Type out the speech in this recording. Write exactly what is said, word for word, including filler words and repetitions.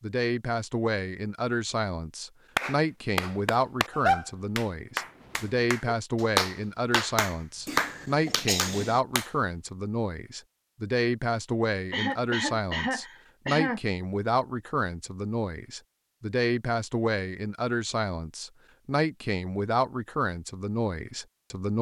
The day passed away in utter silence. Night came without recurrence of the noise. The day passed away in utter silence. Night came without recurrence of the noise. The day passed away in utter silence. Night came without recurrence of the noise. The day passed away in utter silence. Night came without recurrence of the noise. Of the noise.